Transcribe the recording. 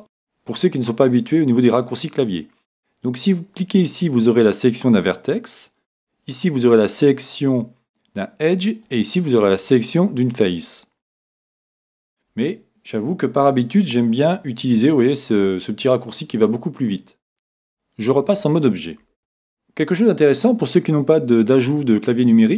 pour ceux qui ne sont pas habitués au niveau des raccourcis clavier. Donc si vous cliquez ici, vous aurez la sélection d'un vertex. Ici, vous aurez la sélection d'un edge. Et ici, vous aurez la sélection d'une face. Mais j'avoue que par habitude, j'aime bien utiliser, vous voyez, ce petit raccourci qui va beaucoup plus vite. Je repasse en mode objet. Quelque chose d'intéressant pour ceux qui n'ont pas d'ajout de clavier numérique,